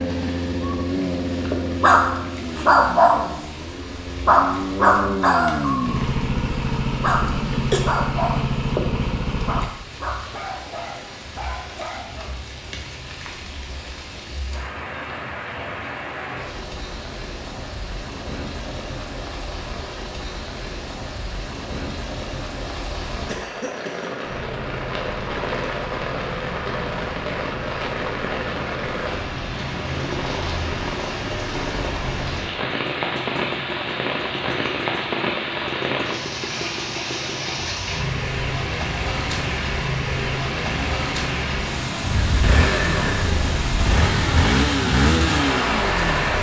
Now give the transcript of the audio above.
(no speech)